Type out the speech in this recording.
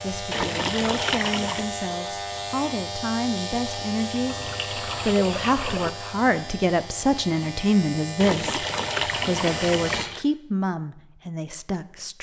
this would be a real sharing of themselves, all their time and best energies, for they will have to work hard to get up such an entertainment as this, 'twas that they were to keep mum, and they stuck